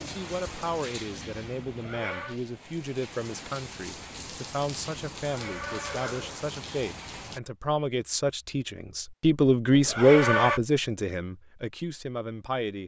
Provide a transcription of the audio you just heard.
See what a power it is that enabled a man who was a fugitive from his country to found such a family, to establish such a faith, and to promulgate such teachings. People of Greece rose in opposition to him, accused him of impiety,